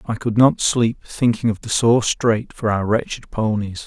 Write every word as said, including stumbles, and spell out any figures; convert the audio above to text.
I could not sleep thinking of the sore strait for our wretched ponies.